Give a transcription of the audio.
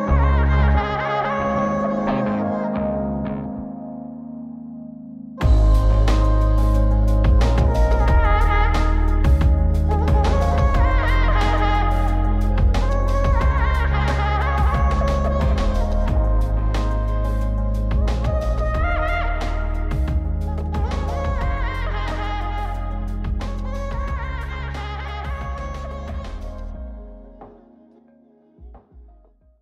(no speech)